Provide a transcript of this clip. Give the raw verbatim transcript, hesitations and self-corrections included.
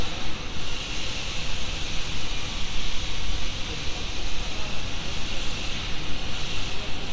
(no speech)